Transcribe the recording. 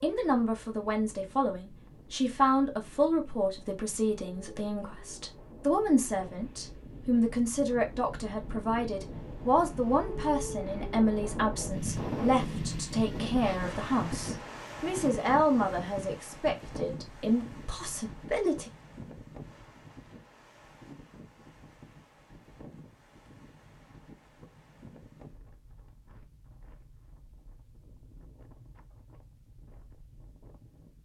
In the number for the Wednesday following, she found a full report of the proceedings at the inquest. The woman servant, whom the considerate doctor had provided, was the one person in Emily's absence left to take care of the house. Mrs. Ellmother has expected impossibility.